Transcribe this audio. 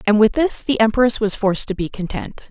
And with this, the Empress was forced to be content.